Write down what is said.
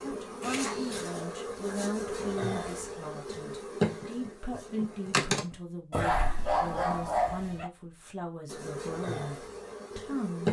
On he went, without being disheartened, deeper and deeper into the wood where the most wonderful flowers were growing. Tongue